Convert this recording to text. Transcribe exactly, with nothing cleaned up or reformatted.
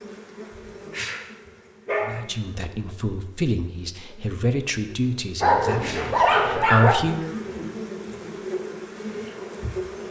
Imagine that in fulfilling his hereditary duties in that way, our hero